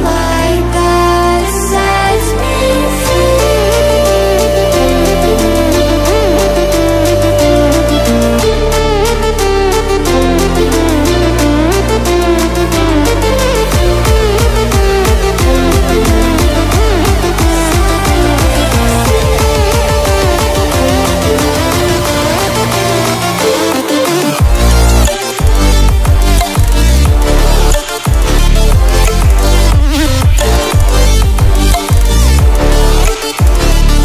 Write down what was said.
(no speech)